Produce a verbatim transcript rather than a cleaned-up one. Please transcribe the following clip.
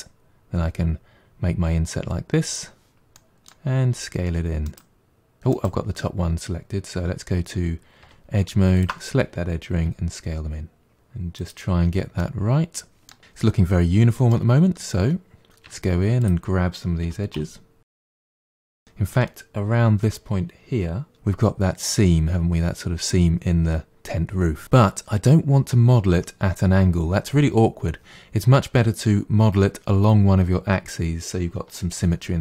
then I can make my inset like this and scale it in. Oh, I've got the top one selected, so let's go to edge mode, select that edge ring and scale them in. And just try and get that right. It's looking very uniform at the moment, so let's go in and grab some of these edges. In fact, around this point here, we've got that seam, haven't we? That sort of seam in the tent roof. But I don't want to model it at an angle. That's really awkward. It's much better to model it along one of your axes, so you've got some symmetry in